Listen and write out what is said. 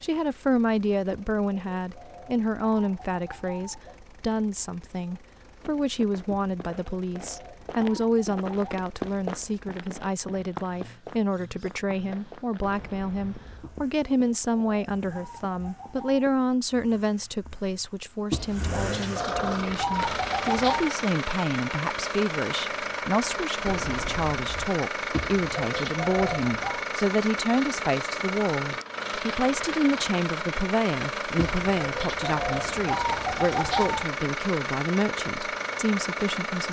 She had a firm idea that Berwin had, in her own emphatic phrase, done something, for which he was wanted by the police, and was always on the lookout to learn the secret of his isolated life, in order to betray him, or blackmail him, or get him in some way under her thumb. But later on, certain events took place which forced him to alter his determination. He was obviously in pain and perhaps feverish, and Osterbridge Hawsey's childish talk irritated and bored him, so that he turned his face to the wall. He placed it in the chamber of the purveyor, and the purveyor popped it up in the street, where it was thought to have been killed by the merchant. Seems sufficient